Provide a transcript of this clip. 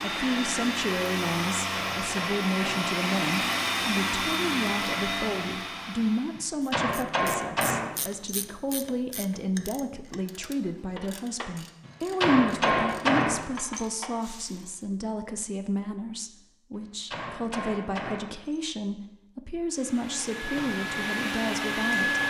A few sumptuary lands, a subordination to the men, and the total want of authority do not so much affect the sex as to be coldly and indelicately treated by their husband. There we meet with that inexpressible softness and delicacy of manners, which, cultivated by education, appears as much superior to what it does without it.